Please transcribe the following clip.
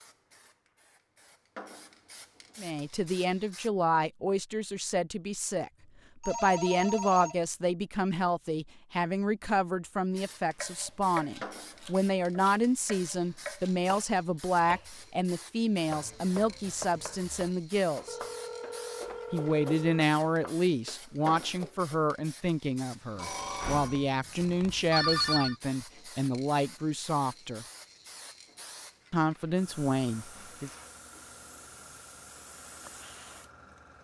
May to the end of July, oysters are said to be sick, but by the end of August, they become healthy, having recovered from the effects of spawning. When they are not in season, the males have a black and the females a milky substance in the gills. He waited an hour at least, watching for her and thinking of her, while the afternoon shadows lengthened and the light grew softer. Confidence waned.